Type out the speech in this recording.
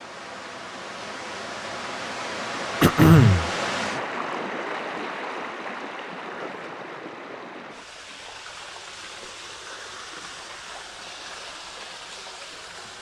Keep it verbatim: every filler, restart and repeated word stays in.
(no speech)